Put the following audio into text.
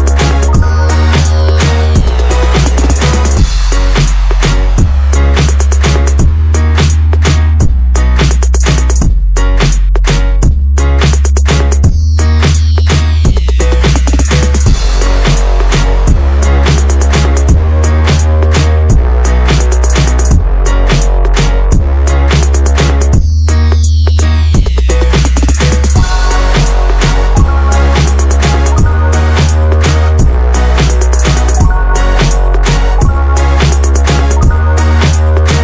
(no speech)